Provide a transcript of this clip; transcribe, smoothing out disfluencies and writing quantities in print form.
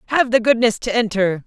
Have the goodness to enter.